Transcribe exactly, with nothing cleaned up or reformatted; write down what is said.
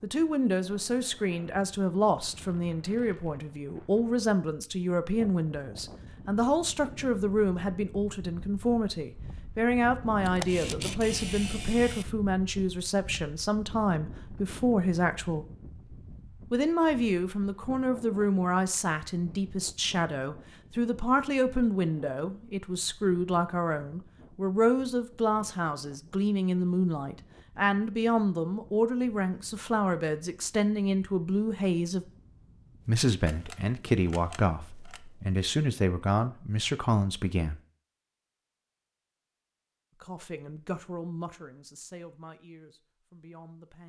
The two windows were so screened as to have lost, from the interior point of view, all resemblance to European windows, and the whole structure of the room had been altered in conformity, bearing out my idea that the place had been prepared for Fu Manchu's reception some time before his actual... Within my view, from the corner of the room where I sat in deepest shadow, through the partly opened window, it was screwed like our own, were rows of glass houses gleaming in the moonlight, and beyond them orderly ranks of flower beds extending into a blue haze of... Missus Bennet and Kitty walked off, and as soon as they were gone, Mister Collins began. Coughing and guttural mutterings assailed my ears from beyond the pane.